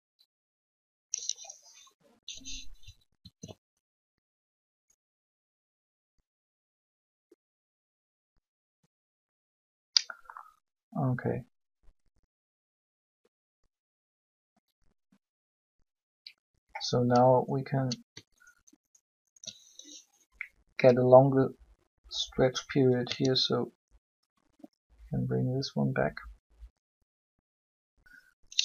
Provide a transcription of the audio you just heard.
Okay. So now we can get a longer stretch period here, so we can bring this one back.